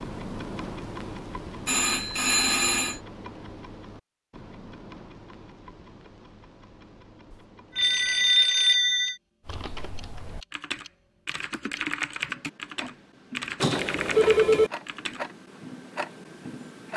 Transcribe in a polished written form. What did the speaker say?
(no speech)